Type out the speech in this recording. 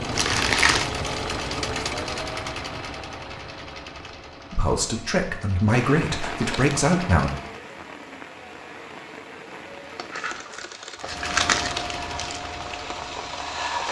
Pulse to trek and migrate. It breaks out now.